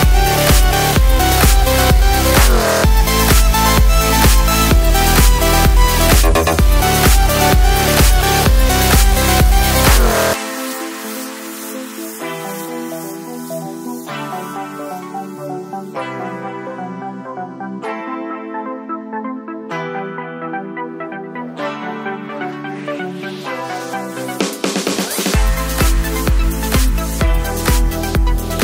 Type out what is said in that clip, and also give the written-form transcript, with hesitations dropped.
(no speech)